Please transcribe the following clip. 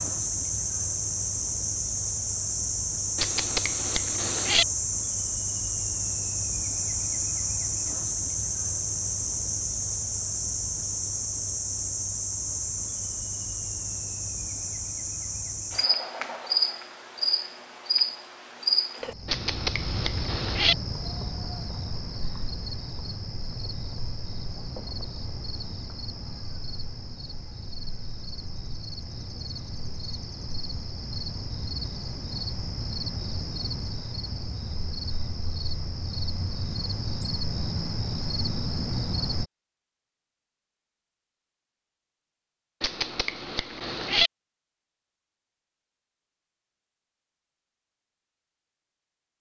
(no speech)